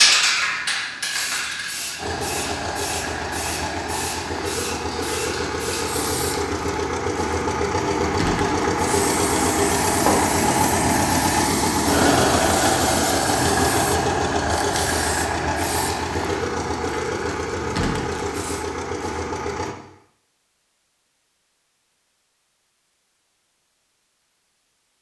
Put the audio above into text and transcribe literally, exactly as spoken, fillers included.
(no speech)